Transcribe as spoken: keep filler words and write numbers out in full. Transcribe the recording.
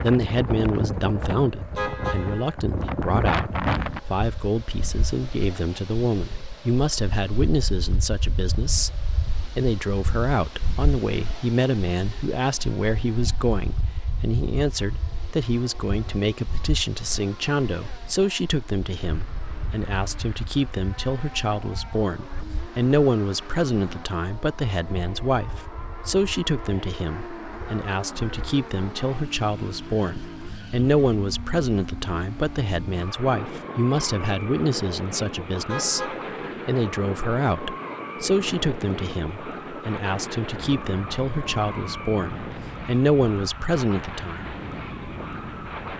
Then the headman was dumbfounded, and reluctantly brought out five gold pieces and gave them to the woman. "You must have had witnesses in such a business." And they drove her out. On the way he met a man who asked him where he was going, and he answered that he was going to make a petition to Singh Chando. So she took them to him, and asked him to keep them till her child was born, and no one was present at the time but the headman's wife. So she took them to him, and asked him to keep them till her child was born, and no one was present at the time but the headman's wife. "You must have had witnesses in such a business." And they drove her out. So she took them to him, and asked him to keep them till her child was born, and no one was present at the time.